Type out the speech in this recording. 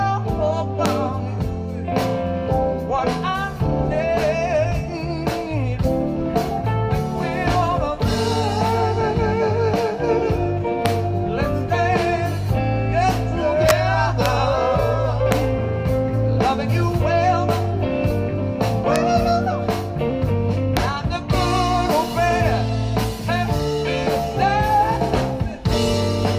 (no speech)